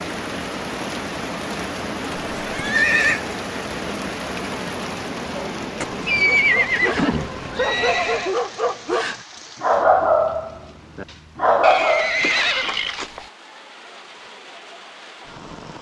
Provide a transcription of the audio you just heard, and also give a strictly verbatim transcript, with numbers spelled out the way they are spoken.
(no speech)